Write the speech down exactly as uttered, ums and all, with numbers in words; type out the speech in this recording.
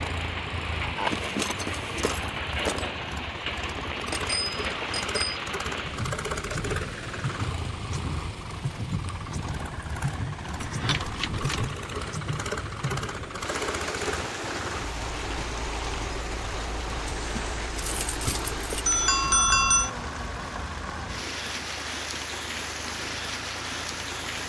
(no speech)